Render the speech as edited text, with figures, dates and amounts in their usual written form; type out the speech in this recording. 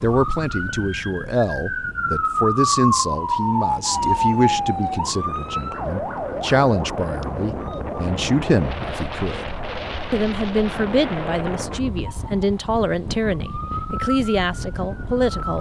There were plenty to assure L that for this insult he must, if he wished to be considered a gentleman, challenge Brierly and shoot him if he could. Them had been forbidden by the mischievous and intolerant tyranny, ecclesiastical, political,